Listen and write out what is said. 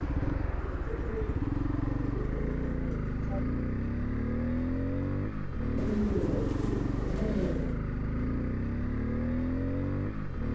(no speech)